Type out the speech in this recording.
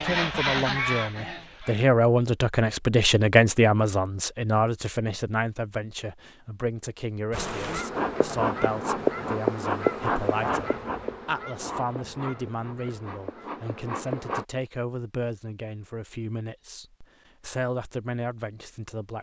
Returning from a long journey, the hero undertook an expedition against the Amazons in order to finish the 9th adventure and bring to King Eurystheus the sword belt of the Amazon Hippolyta. Atlas found this new demand reasonable and consented to take over the burden again for a few minutes. Sailed after many adventures into the Black